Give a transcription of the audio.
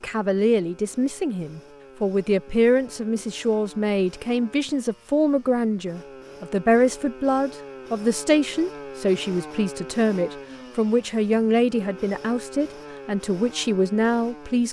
cavalierly dismissing him, for with the appearance of Mrs. Shaw's maid came visions of former grandeur, of the Beresford blood, of the station, so she was pleased to term it, from which her young lady had been ousted, and to which she was now, please